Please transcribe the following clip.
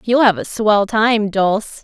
You have a swell time, Dulce.